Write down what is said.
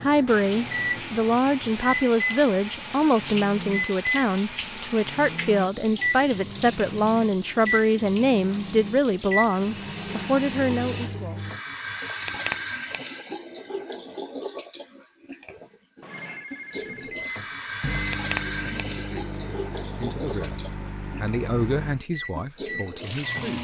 Highbury, the large and populous village, almost amounting to a town, to which Hartfield, in spite of its separate lawn and shrubberies and name, did really belong, afforded her no equal. Into the room, and the ogre and his wife brought in his food.